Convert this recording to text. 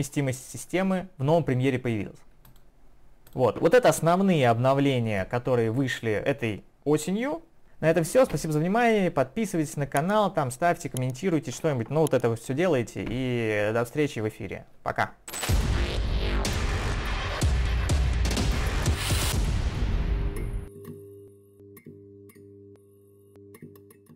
совместимость системы в новом премьере появилась. Вот это основные обновления, которые вышли этой осенью. На этом все. Спасибо за внимание. Подписывайтесь на канал, там ставьте, комментируйте что-нибудь. Ну вот это вы все делаете. И до встречи в эфире. Пока.